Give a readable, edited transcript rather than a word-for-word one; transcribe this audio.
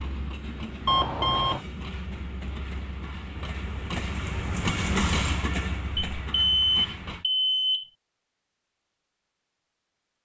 (no speech)